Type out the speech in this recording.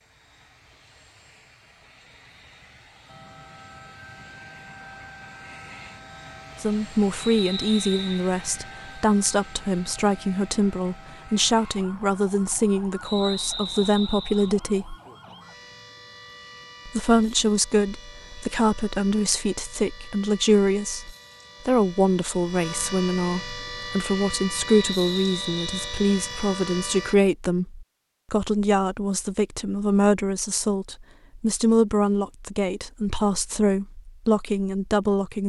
More free and easy than the rest, danced up to him, striking her timbrel, and shouting rather than singing the chorus of the then popular ditty. The furniture was good, the carpet under his feet thick and luxurious. They're a wonderful race, women are, and for what inscrutable reason it has pleased Providence to create them. Scotland Yard was the victim of a murderous assault. Mr. Milburgh unlocked the gate and passed through, locking and double-locking